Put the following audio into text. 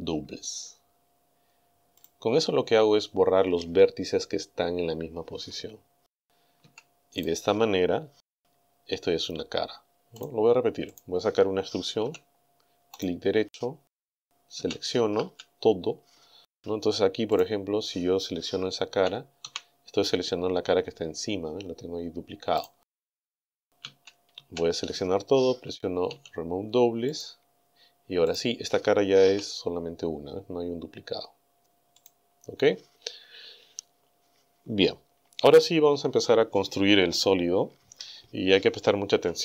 dobles. Con eso lo que hago es borrar los vértices que están en la misma posición. Y de esta manera, esto es una cara, ¿no? Lo voy a repetir. Voy a sacar una instrucción, clic derecho, selecciono todo, ¿no? Entonces aquí, por ejemplo, si yo selecciono esa cara, estoy seleccionando la cara que está encima, ¿eh? La tengo ahí duplicado. Voy a seleccionar todo, presiono Remove Dobles. Y ahora sí, esta cara ya es solamente una, ¿eh? No hay un duplicado. ¿Ok? Bien. Ahora sí vamos a empezar a construir el sólido. Y hay que prestar mucha atención.